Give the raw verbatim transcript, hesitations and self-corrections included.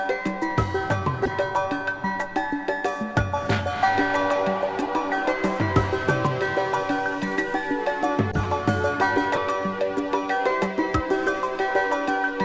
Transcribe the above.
(no speech)